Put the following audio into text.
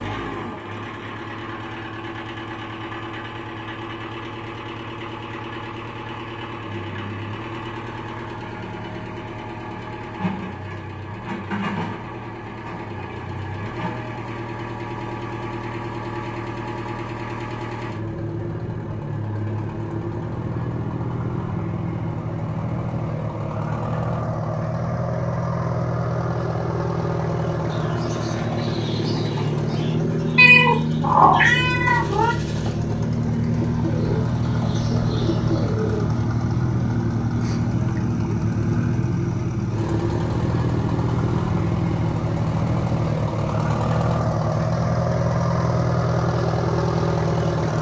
(no speech)